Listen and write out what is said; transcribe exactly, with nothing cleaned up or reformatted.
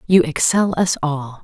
You excel us all.